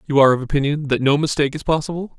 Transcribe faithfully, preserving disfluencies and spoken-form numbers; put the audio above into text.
You are of opinion that no mistake is possible?